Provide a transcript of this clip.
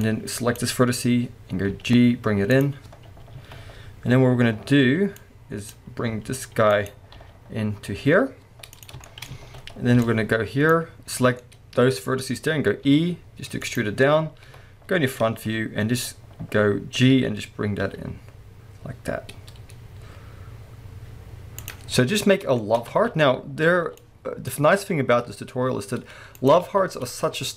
And then select this vertex and go G, bring it in. And then what we're going to do is bring this guy into here. And then we're going to go here, select those vertices there and go E, just to extrude it down. Go in your front view and just go G and just bring that in like that. So just make a love heart. Now the nice thing about this tutorial is that love hearts are such a